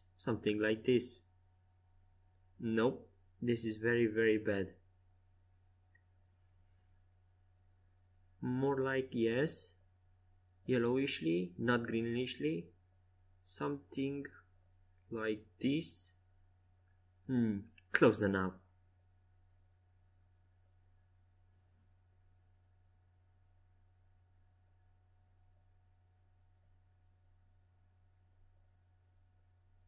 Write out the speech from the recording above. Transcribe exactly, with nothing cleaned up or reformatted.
something like this. Nope, this is very very bad. More like, yes, yellowishly, not greenishly, something like this. Hmm, close enough.